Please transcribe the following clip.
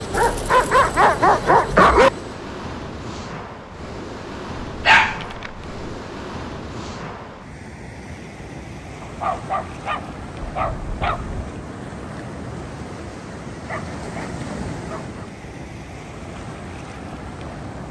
(no speech)